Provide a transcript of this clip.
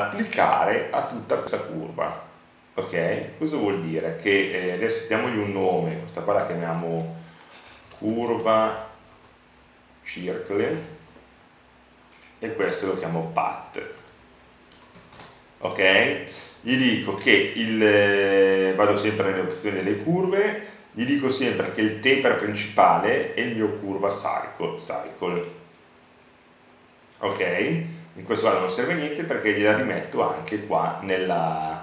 applicare a tutta questa curva. Ok? Cosa vuol dire? Che adesso diamogli un nome, questa qua la chiamiamo curva circle e questo lo chiamo path. Ok? Gli dico che vado sempre nelle opzioni delle curve, gli dico sempre che il taper principale è il mio curva cycle. Ok? In questo caso non serve niente perché gliela rimetto anche qua nella